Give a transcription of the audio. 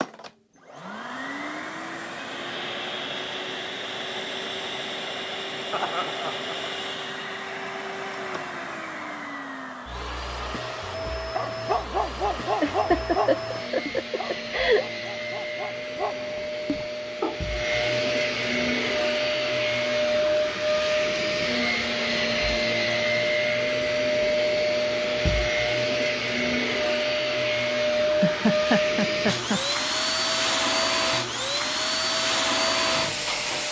(no speech)